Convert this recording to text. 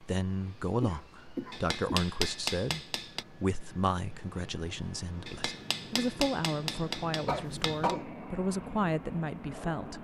Then go along, Dr. Arnquist said, with my congratulations and blessing. It was a full hour before quiet was restored, but it was a quiet that might be felt.